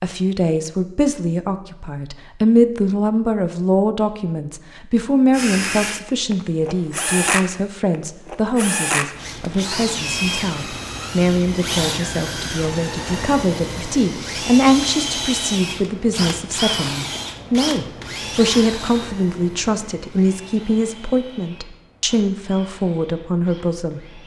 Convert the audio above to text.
A few days were busily occupied amid the lumber of law documents before Marian felt sufficiently at ease to advise her friends, the Holmeses, of her presence in town. Marian declared herself to be already recovered of fatigue and anxious to proceed with the business of settlement. No, for she had confidently trusted in his keeping his appointment. Chin fell forward upon her bosom.